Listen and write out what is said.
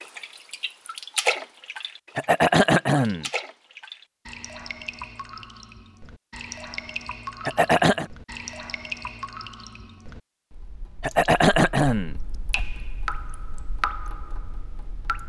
(no speech)